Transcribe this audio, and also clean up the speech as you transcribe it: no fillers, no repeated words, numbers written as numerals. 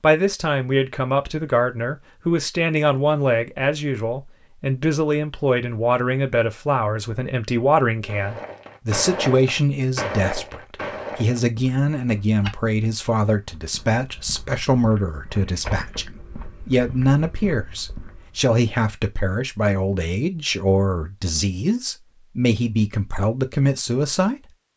By this time we had come up to the gardener, who was standing on one leg, as usual, and busily employed in watering a bed of flowers with an empty watering can. The situation is desperate. He has again and again prayed his father to dispatch a special murderer to dispatch him. Yet none appears. Shall he have to perish by old age or disease? May he be compelled to commit suicide?